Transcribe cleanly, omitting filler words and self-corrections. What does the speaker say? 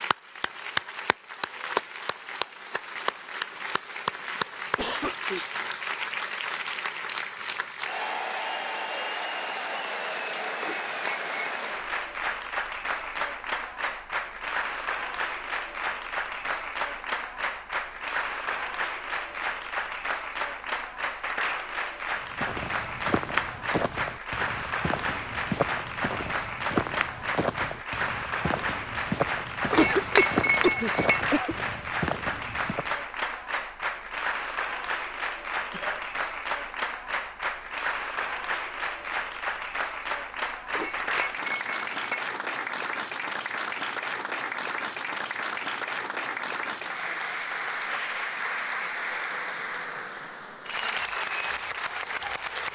(no speech)